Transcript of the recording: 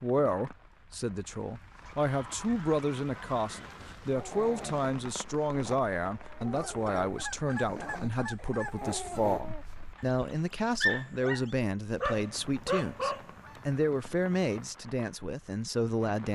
"Well," said the troll, "I have 2 brothers in a castle. They are 12 times as strong as I am, and that's why I was turned out and had to put up with this farm." Now, in the castle, there was a band that played sweet tunes, and there were fair maids to dance with, and so the lad danced